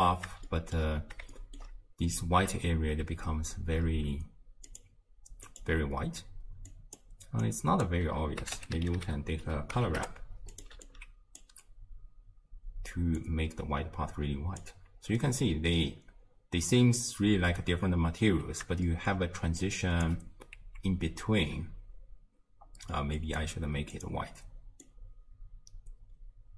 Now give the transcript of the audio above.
up, but this white area that becomes very white. It's not very obvious. Maybe we can take a color wrap to make the white part really white. So you can see they seem really like different materials, but you have a transition in between. Maybe I should make it white.